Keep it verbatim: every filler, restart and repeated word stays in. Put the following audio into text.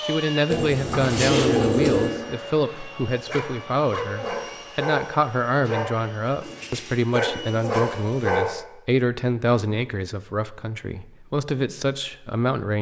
She would inevitably have gone down under the wheels if Philip, who had swiftly followed her, had not caught her arm and drawn her up. It was pretty much an unbroken wilderness, eight or ten thousand acres of rough country, most of it such a mountain range